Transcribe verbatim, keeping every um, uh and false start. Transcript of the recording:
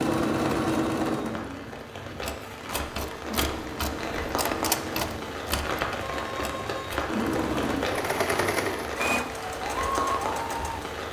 (no speech)